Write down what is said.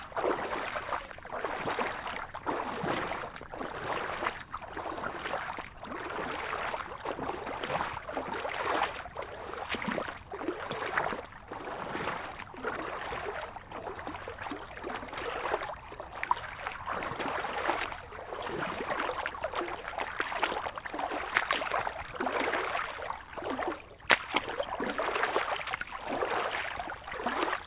(no speech)